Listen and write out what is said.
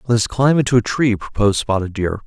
Let's climb into a tree, proposed Spotted Deer.